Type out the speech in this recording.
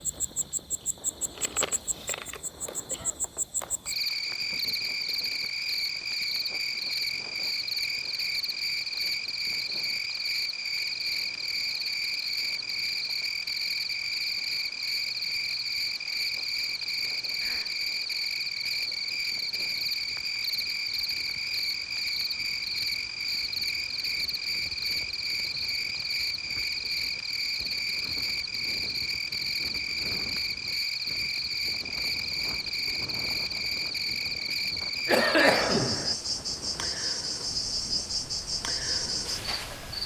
(no speech)